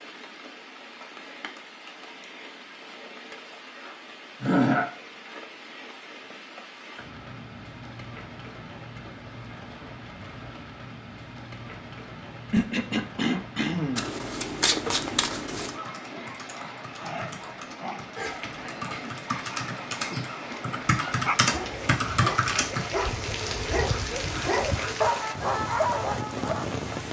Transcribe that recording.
(no speech)